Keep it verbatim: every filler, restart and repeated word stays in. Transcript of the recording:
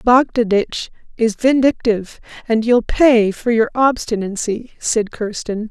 Bogdanovich is vindictive, and you'll pay for your obstinacy, said Kirsten.